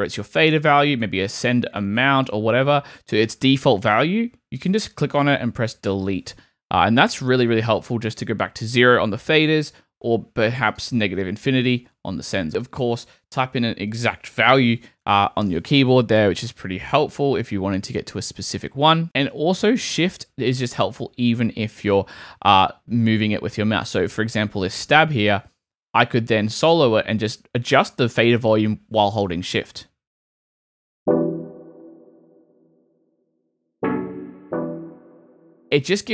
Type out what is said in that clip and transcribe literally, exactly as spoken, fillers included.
it's your fader value, maybe a send amount or whatever, to its default value, you can just click on it and press delete. Uh, and that's really, really helpful just to go back to zero on the faders, or perhaps negative infinity on the sends. Of course, type in an exact value uh, on your keyboard there, which is pretty helpful if you wanted to get to a specific one. And also shift is just helpful even if you're uh, moving it with your mouse. So for example, this stab here, I could then solo it and just adjust the fader volume while holding shift. It just gives